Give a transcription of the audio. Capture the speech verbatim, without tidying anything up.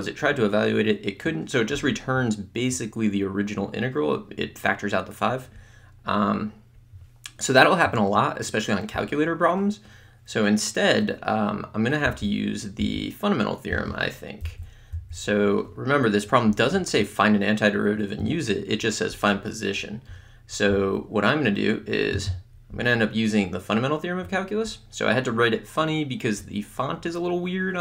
As it tried to evaluate it, it couldn't, so it just returns basically the original integral. It factors out the five. Um, so that'll happen a lot, especially on calculator problems. So instead, um, I'm going to have to use the fundamental theorem, I think. So remember, this problem doesn't say find an antiderivative and use it, it just says find position. So what I'm going to do is I'm going to end up using the fundamental theorem of calculus. So I had to write it funny because the font is a little weird